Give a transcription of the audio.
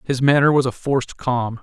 His manner was a forced calm,